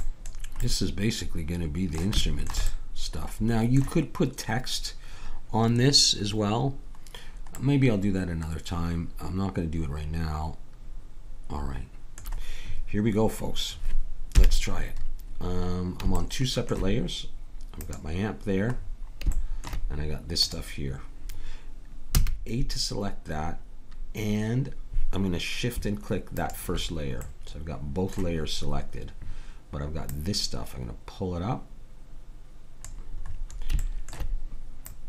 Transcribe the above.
This is basically going to be the instrument stuff. Now you could put text on this as well. Maybe I'll do that another time. I'm not going to do it right now. All right, here we go, folks. Let's try it. I'm on 2 separate layers. I've got my amp there, and I got this stuff here. A to select that, and I'm going to shift and click that first layer. So I've got both layers selected, but I've got this stuff. I'm going to pull it up,